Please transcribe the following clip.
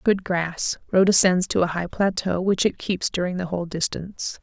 good grass, road ascends to a high plateau which it keeps during the whole distance.